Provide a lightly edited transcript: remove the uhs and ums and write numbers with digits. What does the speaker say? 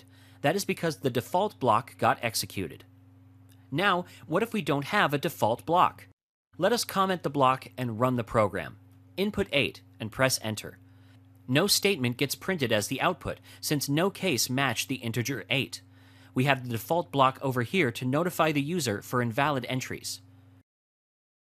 That is because the default block got executed. Now, what if we don't have a default block? Let us comment the block and run the program. Input 8 and press Enter. No statement gets printed as the output, since no case matched the integer 8. We have the default block over here to notify the user for invalid entries.